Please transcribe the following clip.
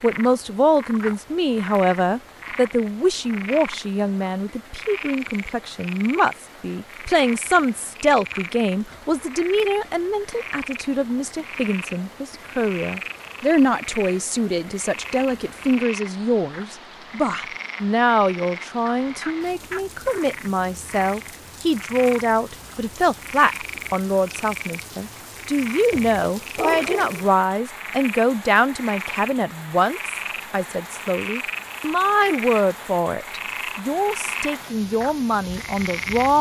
What most of all convinced me, however, that the wishy-washy young man with the pea-green complexion must be playing some stealthy game was the demeanor and mental attitude of Mr. Higginson, his courier. They're not toys suited to such delicate fingers as yours. Bah! Now you're trying to make me commit myself, he drawled out, but it fell flat on Lord Southminster. Do you know why I do not rise and go down to my cabin at once? I said slowly. My word for it, you're staking your money on the wrong